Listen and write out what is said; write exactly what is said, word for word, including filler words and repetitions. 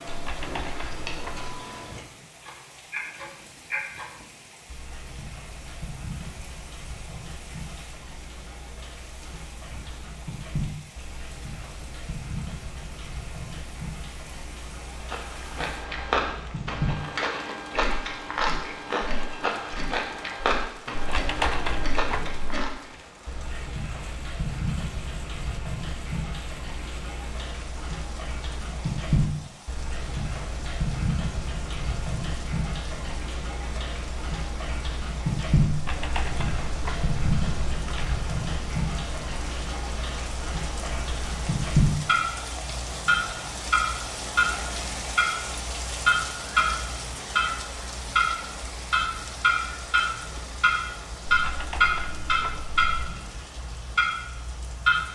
(no speech)